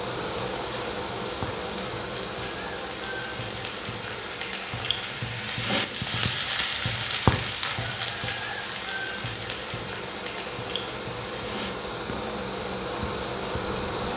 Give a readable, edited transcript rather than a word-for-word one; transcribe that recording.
(no speech)